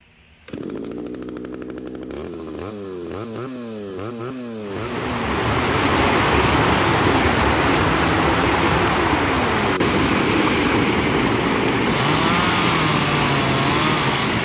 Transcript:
(no speech)